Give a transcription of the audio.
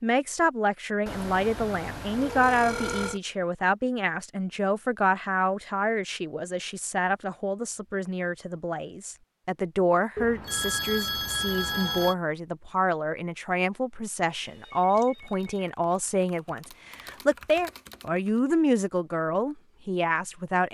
Meg stopped lecturing and lighted the lamp. Amy got out of the easy chair without being asked, and Jo forgot how tired she was as she sat up to hold the slippers nearer to the blaze. At the door, her sisters seized and bore her to the parlor in a triumphal procession, all pointing and all saying at once, "Look there! Are you the musical girl?" he asked without